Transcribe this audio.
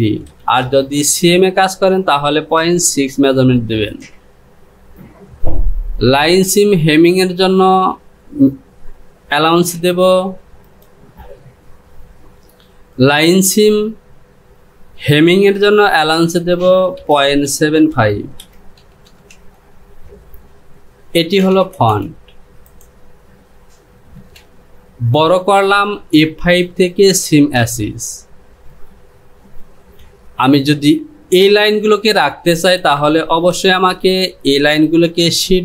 আর যদি সিএম এ কাজ করেন তাহলে 0.6 মেজারমেন্ট দেবেন। লাইন সিম হেমিং এর জন্য অ্যালাউন্স দেব, লাইন সিম হেমিং এর জন্য অ্যালাউন্স দেব 0.75। এটি হলো ফন্ট। বড় করলাম F5 থেকে সিম অ্যাসিস। আমি যদি এই লাইনগুলোকে রাখতে চাই তাহলে অবশ্যই আমাকে এই লাইনগুলোকে শিট